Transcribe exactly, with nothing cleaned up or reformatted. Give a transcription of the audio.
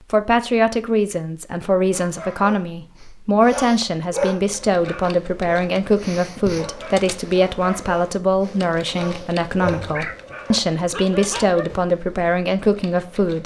For patriotic reasons and for reasons of economy, more attention has been bestowed upon the preparing and cooking of food that is to be at once palatable, nourishing, and economical. Attention has been bestowed upon the preparing and cooking of food